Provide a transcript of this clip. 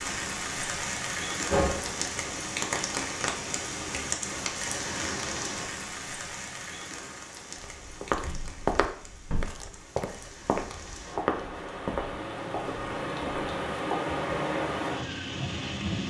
(no speech)